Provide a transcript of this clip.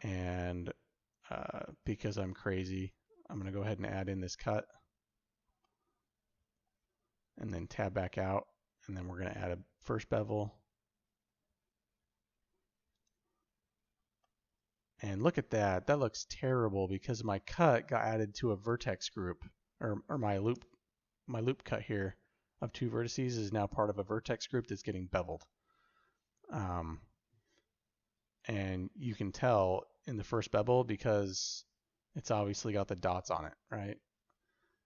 and because I'm crazy, I'm going to go ahead and add in this cut, and then tab back out, and then we're going to add a first bevel. And look at that, that looks terrible because my cut got added to a vertex group, or my loop cut here of 2 vertices is now part of a vertex group that's getting beveled. And you can tell in the first bevel because it's obviously got the dots on it, right?